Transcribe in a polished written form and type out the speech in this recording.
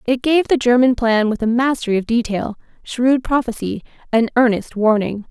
It gave the German plan with a mastery of detail, shrewd prophecy, and earnest warning.